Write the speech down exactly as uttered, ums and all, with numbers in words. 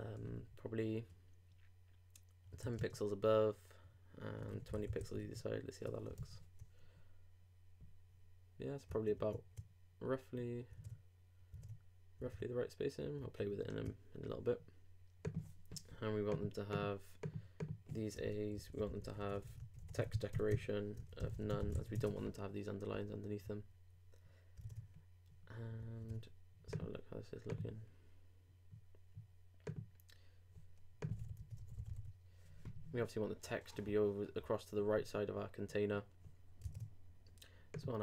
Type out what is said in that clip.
um, probably ten pixels above and twenty pixels either side. Let's see how that looks. Yeah, it's probably about roughly roughly the right spacing. I'll play with it in a, in a little bit. And we want them to have these A's, we want them to have text decoration of none, as we don't want them to have these underlines underneath them. And let's have a look how this is looking. We obviously want the text to be over across to the right side of our container. So on